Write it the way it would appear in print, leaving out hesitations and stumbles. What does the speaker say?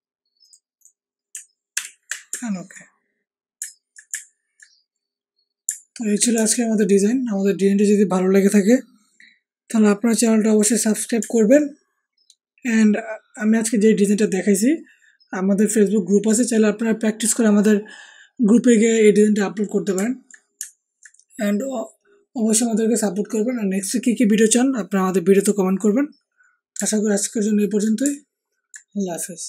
and okay. তো এই ছিল আজকে আমাদের ডিজাইন। আমাদের ডিজাইনটি যদি ভালো লেগে থাকে তাহলে আপনার চ্যানেলটা অবশ্যই সাবস্ক্রাইব করবেন। অ্যান্ড আমি আজকে যে ডিজাইনটা দেখাইছি আমাদের ফেসবুক গ্রুপ আছে, চাইলে আপনারা প্র্যাকটিস করে আমাদের গ্রুপে গিয়ে এই ডিজাইনটা আপলোড করতে পারেন। অ্যান্ড অবশ্যই আমাদেরকে সাপোর্ট করবেন। আর নেক্সট কী ভিডিও চান আপনারা আমাদের ভিডিওতে কমেন্ট করবেন। আশা করি আজকের জন্য এই পর্যন্তই। আল্লাহ হাফেজ।